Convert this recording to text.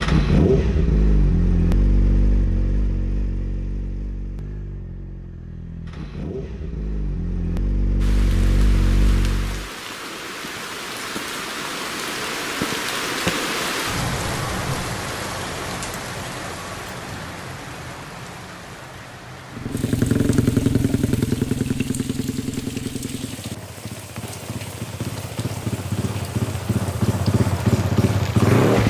(no speech)